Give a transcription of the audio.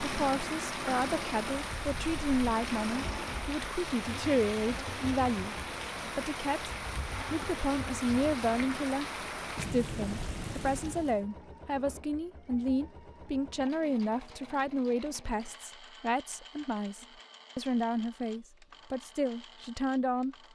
The horses or other cattle were treated in like manner, they would quickly deteriorate in value. But the cat, looked upon as a mere vermin killer, is different. Her presence alone, however skinny and lean, being generally enough to frighten away those pests, rats and mice, as ran down her face. But still she turned on,